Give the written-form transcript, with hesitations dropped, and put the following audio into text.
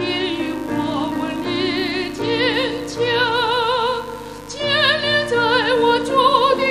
(no speech)